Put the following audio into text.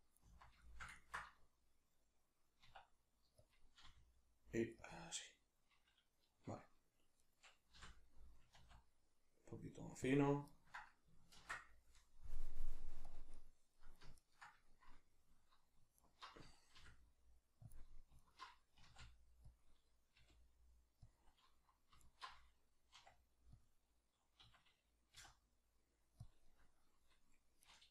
Y así. Vale. Un poquito más fino.